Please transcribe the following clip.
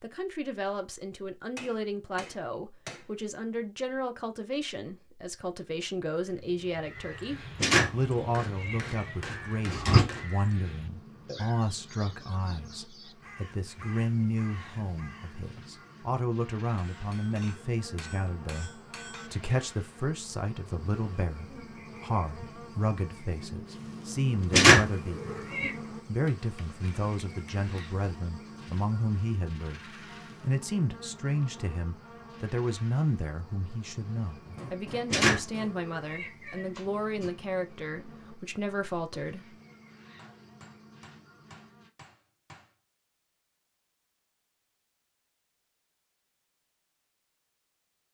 the country develops into an undulating plateau, which is under general cultivation, as cultivation goes in Asiatic Turkey. Little Otto looked up with great, wondering, awe-struck eyes at this grim new home of his. Otto looked around upon the many faces gathered there, to catch the first sight of the little baron. Hard, rugged faces, seamed as weather-beaten, very different from those of the gentle brethren among whom he had lived, and it seemed strange to him that there was none there whom he should know. I began to understand my mother, and the glory and the character which never faltered.